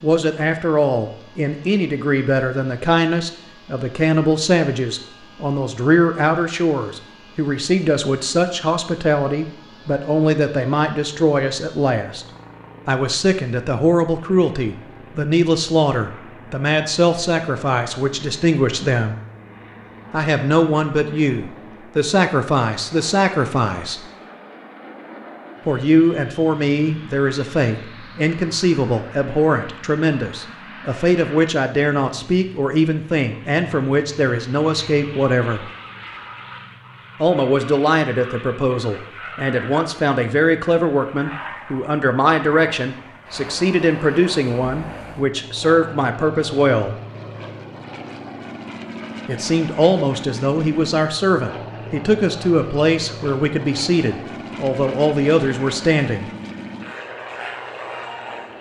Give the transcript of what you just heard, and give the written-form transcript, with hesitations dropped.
Was it, after all, in any degree better than the kindness of the cannibal savages on those drear outer shores, who received us with such hospitality, but only that they might destroy us at last? I was sickened at the horrible cruelty, the needless slaughter, the mad self-sacrifice which distinguished them. I have no one but you. The sacrifice, the sacrifice! For you and for me there is a fate, inconceivable, abhorrent, tremendous, a fate of which I dare not speak or even think, and from which there is no escape whatever. Alma was delighted at the proposal, and at once found a very clever workman, who under my direction succeeded in producing one which served my purpose well. It seemed almost as though he was our servant. He took us to a place where we could be seated, although all the others were standing.